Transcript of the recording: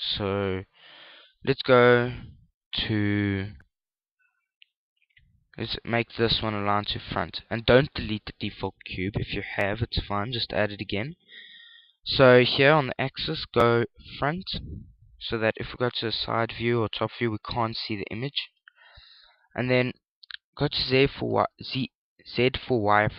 So let's make this one align to front, and don't delete the default cube. If you have, it's fine, just add it again. So here on the axis, go front, so that if we go to the side view or top view, we can't see the image. And then go to Z for wireframe,